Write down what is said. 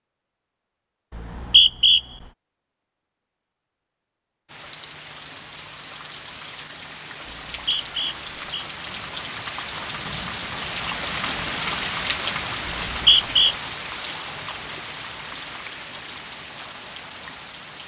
(no speech)